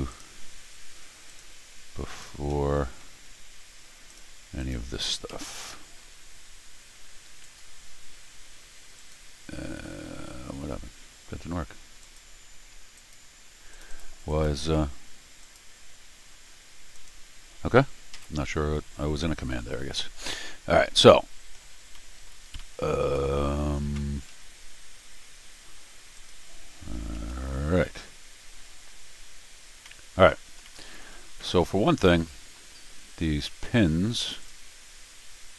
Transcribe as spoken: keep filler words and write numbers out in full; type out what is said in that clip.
before any of this stuff. Uh, what happened? That didn't work. Was uh, okay. I'm not sure. I was in a command there, I guess. All right, so um, all right, all right. So for one thing, these pins